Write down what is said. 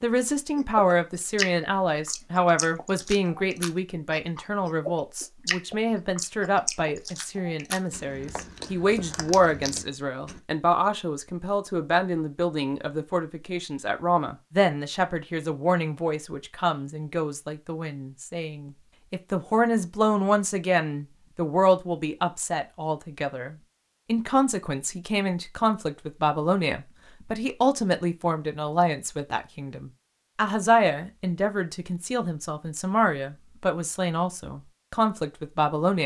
The resisting power of the Syrian allies, however, was being greatly weakened by internal revolts, which may have been stirred up by Assyrian emissaries. He waged war against Israel, and Baasha was compelled to abandon the building of the fortifications at Ramah. Then the shepherd hears a warning voice which comes and goes like the wind, saying, "If the horn is blown once again, the world will be upset altogether." In consequence, he came into conflict with Babylonia, but he ultimately formed an alliance with that kingdom. Ahaziah endeavored to conceal himself in Samaria, but was slain also. Conflict with Babylonia